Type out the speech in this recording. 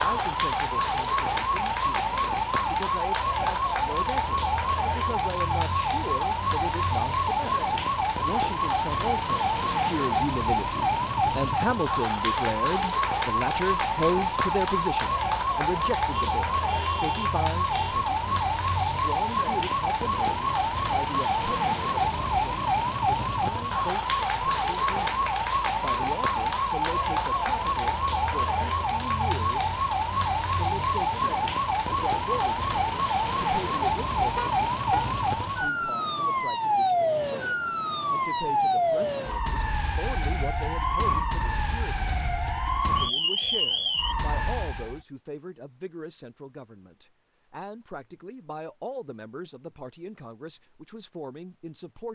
I consent to this constellation because I expect no better, and because I am not sure that it is not the best. Washington sought also to secure unanimity, and Hamilton declared the latter held to their position and rejected the bill 35-23. Strong view had been made by the opponents of the section with 5 votes by the offer to locate the capital for 15 years to live their committee to get forward the capital to pay the original payment in part to the price at which they had sold, and to pay to the present owners only what they had paid for the securities. This opinion was shared by all those who favored a vigorous central government, and practically by all the members of the party in Congress which was forming in support